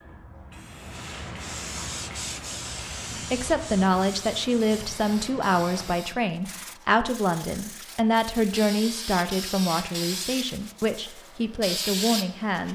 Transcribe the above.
Except the knowledge that she lived some 2 hours by train out of London, and that her journey started from Waterloo Station, which he placed a warning hand